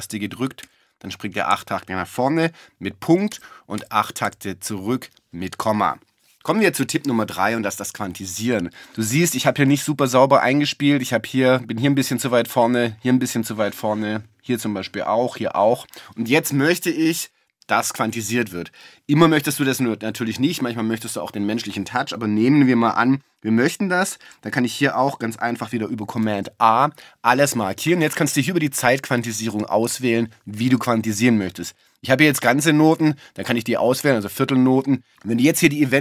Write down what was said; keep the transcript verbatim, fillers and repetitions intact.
Taste gedrückt, dann springt er acht Takte nach vorne mit Punkt und acht Takte zurück mit Komma. Kommen wir zu Tipp Nummer drei und das ist das Quantisieren. Du siehst, ich habe hier nicht super sauber eingespielt. Ich habe hier, bin hier ein bisschen zu weit vorne, hier ein bisschen zu weit vorne, hier zum Beispiel auch, hier auch. Und jetzt möchte ich, dass quantisiert wird. Immer möchtest du das natürlich nicht, manchmal möchtest du auch den menschlichen Touch, aber nehmen wir mal an, wir möchten das. Dann kann ich hier auch ganz einfach wieder über Command A alles markieren. Jetzt kannst du hier über die Zeitquantisierung auswählen, wie du quantisieren möchtest. Ich habe hier jetzt ganze Noten, dann kann ich die auswählen, also Viertelnoten. Wenn du jetzt hier die Event